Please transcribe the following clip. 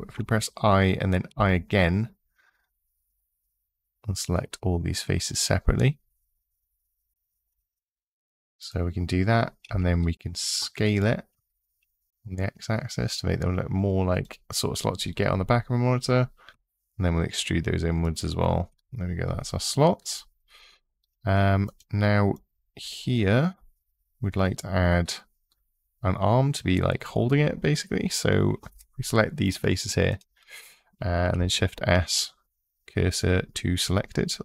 if we press I and then I again, and select all these faces separately. So we can do that, and then we can scale it on the x-axis to make them look more like the sort of slots you get on the back of a monitor. And then we'll extrude those inwards as well. There we go, that's our slots. Now here, we'd like to add an arm to be like holding it basically. So we select these faces here, and then Shift S, cursor to selected.